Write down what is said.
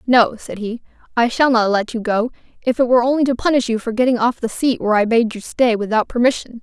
"No," said he, "I shall not let you go, if it were only to punish you for getting off the seat where I bade you stay without permission."